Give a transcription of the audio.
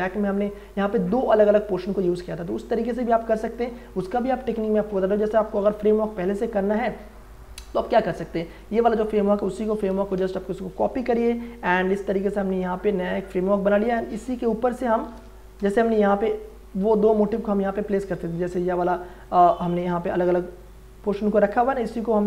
Act में हमने यहाँ पे 2 अलग अलग पोर्शन को यूज़ किया था, तो उस तरीके से भी आप कर सकते हैं, उसका भी आप टेक्निक में आपको बता रहा हूँ। जैसे आपको अगर फ्रेमवर्क पहले से करना है तो आप क्या कर सकते हैं, ये वाला जो फ्रेमवर्क है उसी को फ्रेमवर्क को जस्ट आपको उसको कॉपी करिए एंड इस तरीके से हमने यहाँ पे नया एक फ्रेमवर्क बना लिया। एंड इसी के ऊपर से हम जैसे हमने यहाँ पे वो 2 मोटिव को हम यहाँ पे प्लेस करते थे, जैसे ये वाला हमने यहाँ पे अलग अलग पोर्शन को रखा हुआ ना, इसी को हम